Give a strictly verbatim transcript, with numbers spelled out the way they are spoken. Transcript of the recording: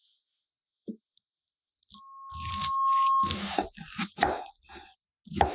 (no speech)